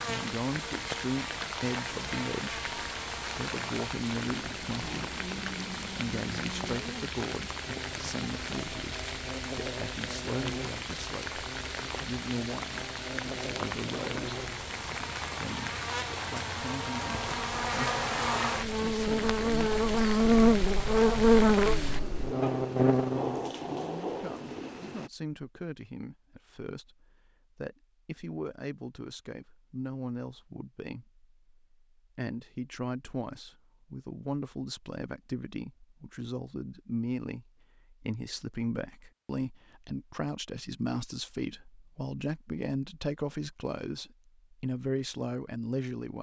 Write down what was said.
Going for straight edge of the wedge, sort of water nearly knocking against it, straight up the board, send it weakly, get backing slowly up the slope with your one over road, then flat pointing out and slowly bring it down. It did not seem to occur to him at first that if he were able to escape, no one else would be, and he tried twice with a wonderful display of activity which resulted merely in his slipping back and crouched at his master's feet while Jack began to take off his clothes in a very slow and leisurely way.